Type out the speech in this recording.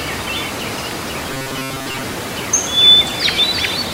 (no speech)